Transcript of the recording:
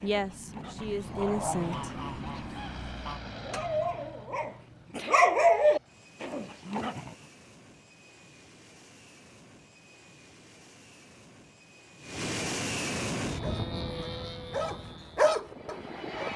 Yes, she is innocent.